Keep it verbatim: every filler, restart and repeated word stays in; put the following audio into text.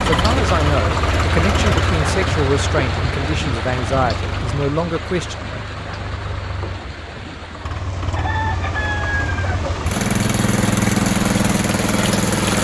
So far as I know, the connection between sexual restraint and conditions of anxiety is no longer questioned.